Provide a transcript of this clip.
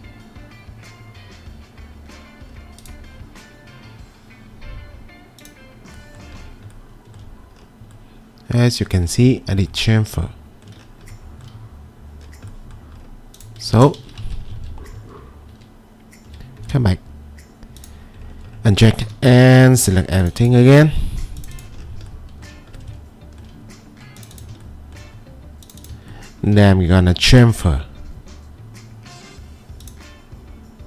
as you can see at the chamfer. So come back, uncheck and select everything again. Then we're gonna chamfer.